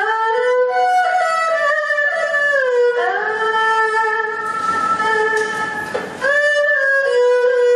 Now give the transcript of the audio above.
(no speech)